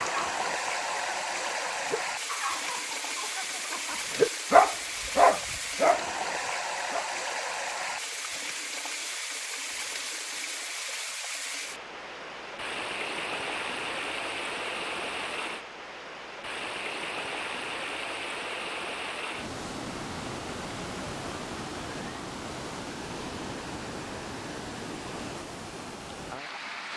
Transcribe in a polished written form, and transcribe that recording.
(no speech)